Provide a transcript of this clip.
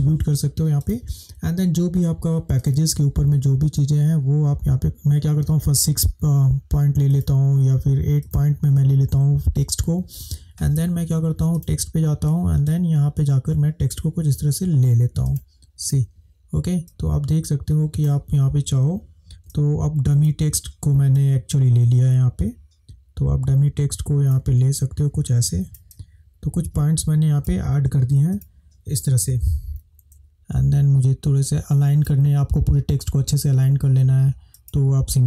Distribute कर सकते हो यहाँ पे। एंड देन जो भी आपका पैकेजेस के ऊपर में जो भी चीज़ें हैं वो आप यहाँ पे, मैं क्या करता हूँ फर्स्ट 6 पॉइंट ले लेता हूँ या फिर 8 पॉइंट में मैं ले लेता हूँ टेक्स्ट को। एंड देन मैं क्या करता हूँ टेक्स्ट पे जाता हूँ एंड देन यहाँ पे जाकर मैं टेक्स्ट को कुछ इस तरह से ले लेता हूँ। सी ओके, तो आप देख सकते हो कि आप यहाँ पे चाहो तो अब डमी टेक्स्ट को मैंने एक्चुअली ले लिया है यहाँ पे। तो आप डमी टेक्स्ट को यहाँ पे ले सकते हो कुछ ऐसे। तो कुछ पॉइंट्स मैंने यहाँ पे ऐड कर दिए हैं इस तरह से। एंड देन मुझे थोड़े से अलाइन करने, आपको पूरे टेक्स्ट को अच्छे से अलाइन कर लेना है तो आप